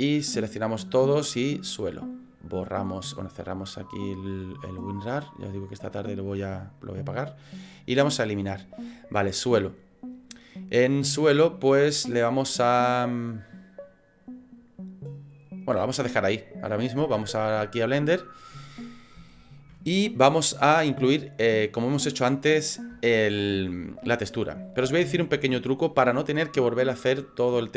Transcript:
Y seleccionamos todos y suelo. Borramos, bueno, cerramos aquí el WinRAR. Ya os digo que esta tarde lo voy a apagar. Y le vamos a eliminar. Vale, suelo. En suelo, pues le vamos a... Bueno, vamos a dejar ahí. Ahora mismo vamos aquí a Blender. Y vamos a incluir, como hemos hecho antes, la textura. Pero os voy a decir un pequeño truco para no tener que volver a hacer todo el tema.